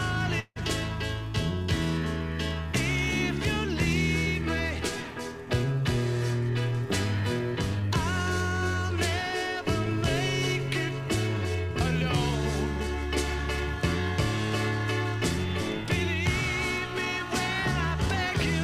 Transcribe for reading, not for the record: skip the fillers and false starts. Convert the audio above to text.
(no speech)